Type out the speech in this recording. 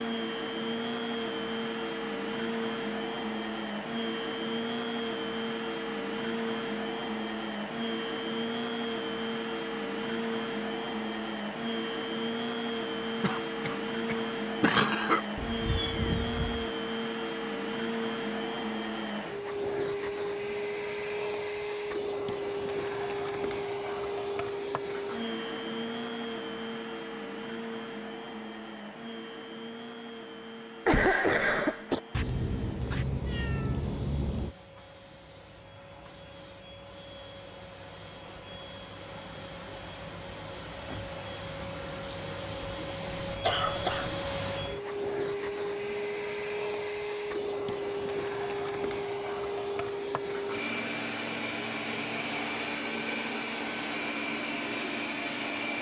(no speech)